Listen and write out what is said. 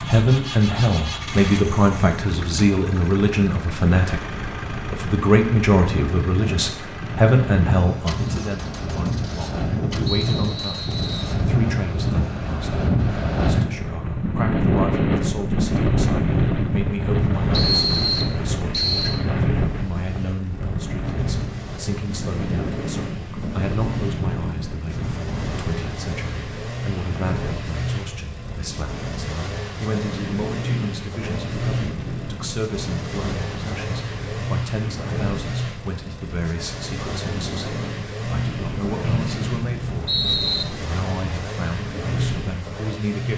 Heaven and hell may be the prime factors of zeal in the religion of a fanatic, but for the great majority of the religious, heaven and hell are incidental to life and law. We waited on the platform. 3 trains thundered past us to Chicago. The crack of the rifle of the soldier sitting beside me made me open my eyes. I saw George Bradley, whom I had known on the street days, sinking slowly down to the sidewalk. I had not closed my eyes the night before in the 20th century, and would have rather helped my exhaustion. I slept last night. He went into the multitudinous divisions of the government, took service in the colonial possessions. By tens of thousands went into the various secret services. I did not know what palaces were made for. Now I have found that most of them always need a gift.